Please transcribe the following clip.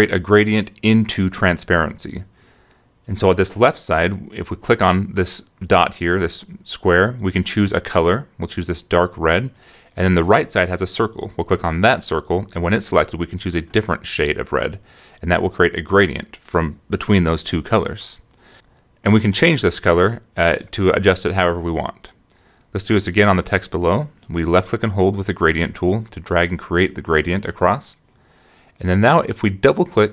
a gradient into transparency. And so at this left side, if we click on this dot here, this square, we can choose a color. We'll choose this dark red. And then the right side has a circle. We'll click on that circle, and when it's selected, we can choose a different shade of red. And that will create a gradient from between those two colors. And we can change this color to adjust it however we want. Let's do this again on the text below. We left click and hold with the gradient tool to drag and create the gradient across. And then now if we double click